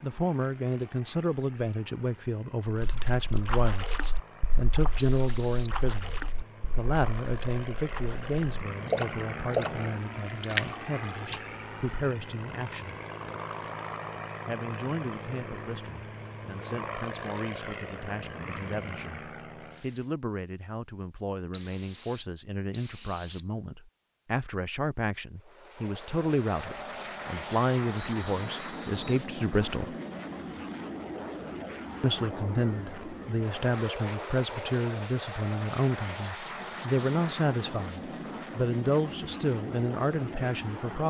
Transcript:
The former gained a considerable advantage at Wakefield over a detachment of Royalists, and took General Goring prisoner. The latter attained a victory at Gainsborough over a party commanded by the gallant Cavendish, who perished in the action. Having joined in the camp at Bristol, and sent Prince Maurice with a detachment into Devonshire, he deliberated how to employ the remaining forces in an enterprise of moment. After a sharp action, he was totally routed, and flying with a few horse, escaped to Bristol. Earnestly contended the establishment of Presbyterian discipline in their own country. They were not satisfied, but indulged still in an ardent passion for profit.